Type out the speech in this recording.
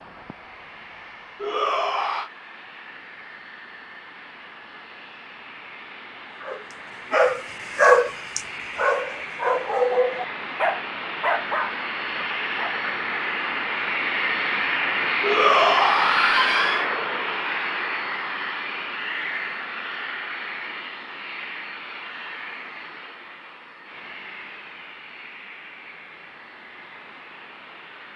(no speech)